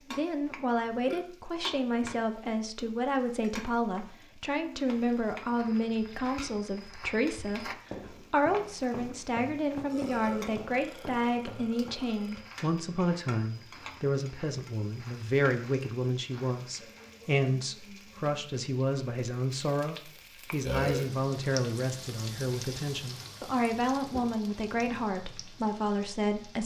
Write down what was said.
Then, while I waited, questioning myself as to what I would say to Paula, trying to remember all the many counsels of Teresa, our old servant staggered in from the yard with a great bag in each hand. Once upon a time, there was a peasant woman, and a very wicked woman she was, and, crushed as he was by his own sorrow, his eyes involuntarily rested on her with attention. You are a valiant woman with a great heart, my father said, as